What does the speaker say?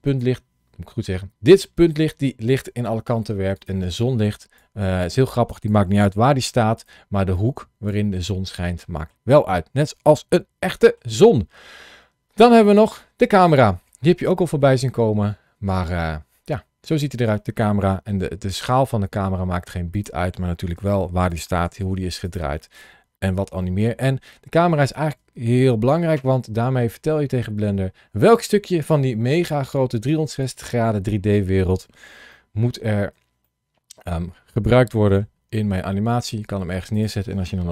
puntlicht, moet ik goed zeggen, dit is puntlicht die licht in alle kanten werpt en de zonlicht is heel grappig, die maakt niet uit waar die staat, maar de hoek waarin de zon schijnt maakt wel uit, net als een echte zon. Dan hebben we nog de camera, die heb je ook al voorbij zien komen, maar ja, zo ziet hij eruit, de camera, en de schaal van de camera maakt geen biet uit, maar natuurlijk wel waar die staat, hoe die is gedraaid en wat al niet meer. En de camera is eigenlijk heel belangrijk, want daarmee vertel je tegen Blender welk stukje van die mega grote 360 graden 3D wereld moet er gebruikt worden in mijn animatie. Je kan hem ergens neerzetten en als je dan